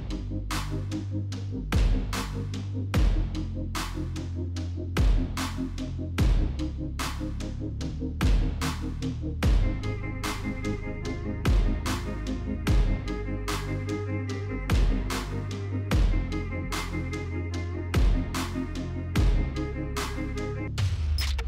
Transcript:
(no speech)